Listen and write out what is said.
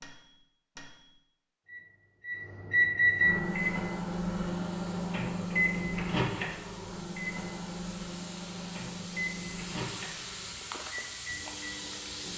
(no speech)